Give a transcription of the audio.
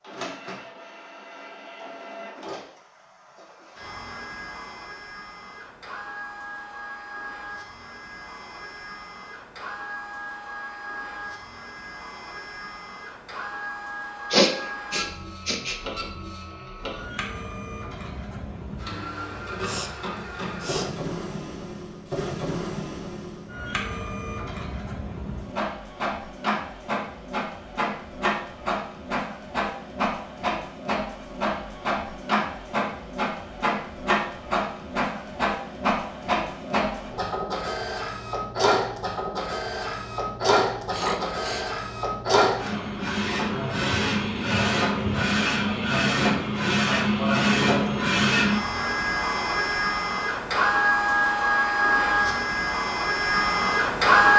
(no speech)